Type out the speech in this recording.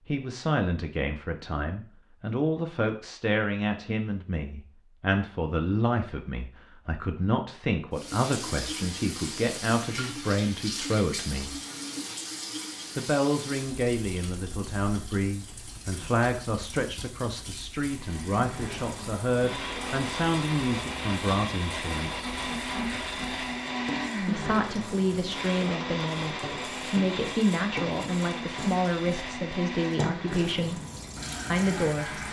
He was silent again for a time, and all the folks staring at him and me, and for the life of me I could not think what other questions he could get out of his brain to throw at me. The bells ring gaily in the little town of Bree, and flags are stretched across the street, and rifle shots are heard, and sounding music from brass instruments. We sought to flee the strain of the moment, to make it seem natural and like the smaller risks of his daily occupation. Behind the door,